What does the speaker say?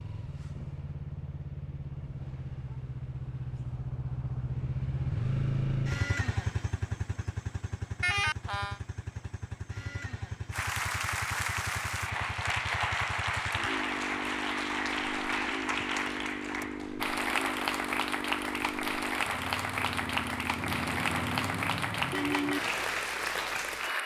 (no speech)